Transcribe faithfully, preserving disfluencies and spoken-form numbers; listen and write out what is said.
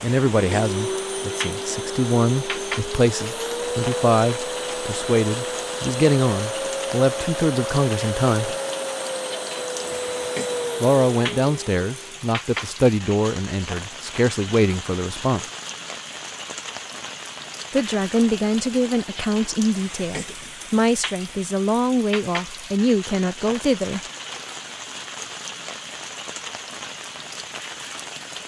And everybody has them. Let's see, sixty-one with places, twenty-five persuaded. He's getting on. We'll have two-thirds of Congress in time. Laura went downstairs, knocked at the study door, and entered, scarcely waiting for the response. The dragon began to give an account in detail. My strength is a long way off, and you cannot go thither.